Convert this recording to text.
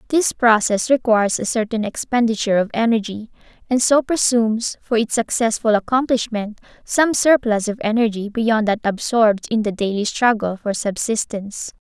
This process requires a certain expenditure of energy, and so presumes, for its successful accomplishment, some surplus of energy beyond that absorbed in the daily struggle for subsistence.